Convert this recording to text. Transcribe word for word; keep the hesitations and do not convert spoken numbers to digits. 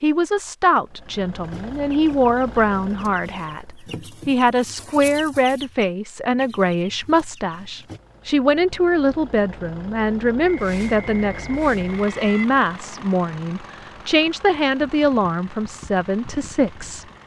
He was a stout gentleman, and he wore a brown hard hat. He had a square red face and a grayish mustache. She went into her little bedroom, and remembering that the next morning was a Mass morning, changed the hand of the alarm from seven to six.